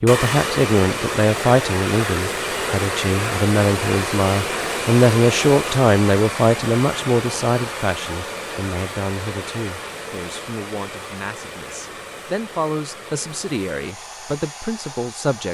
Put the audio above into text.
You are perhaps ignorant that they are fighting in England, added she, with a melancholy smile, and that in a short time they will fight in a much more decided fashion than they have done hitherto. There's from a want of massiveness. Then follows a subsidiary, but the principal subject